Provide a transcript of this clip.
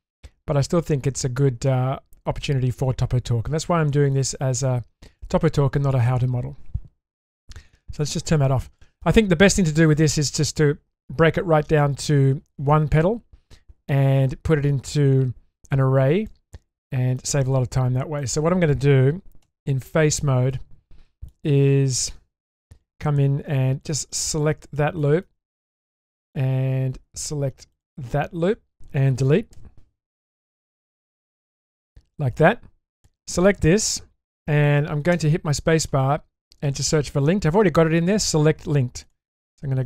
but I still think it's a good opportunity for TopoTalk, and that's why I'm doing this as a TopoTalk and not a how-to model. So let's just turn that off. I think the best thing to do with this is just to break it right down to one petal and put it into an array and save a lot of time that way. So what I'm going to do in face mode is come in and just select that loop and select that loop and delete like that. Select this and I'm going to hit my space bar and to search for linked. I've already got it in there, select linked. So I'm going to